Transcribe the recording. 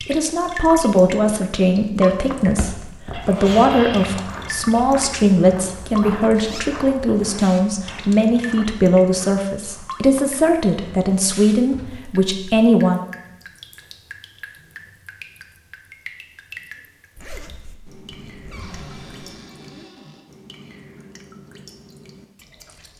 It is not possible to ascertain their thickness, but the water of small streamlets can be heard trickling through the stones many feet below the surface. It is asserted that in Sweden, which anyone